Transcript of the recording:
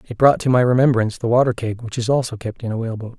It brought to my remembrance the water keg, which is also kept in a whaleboat.